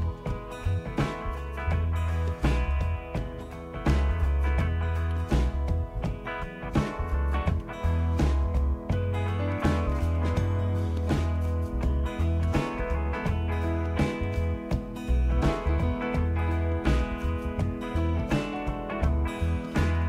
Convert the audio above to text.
(no speech)